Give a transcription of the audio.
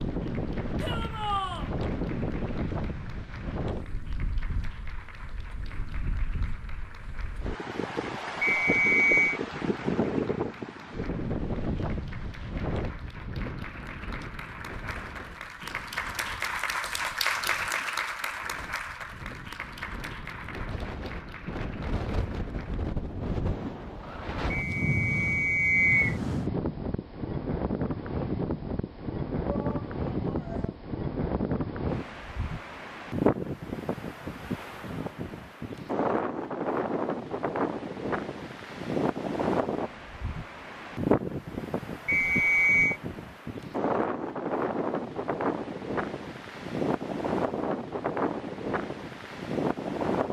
(no speech)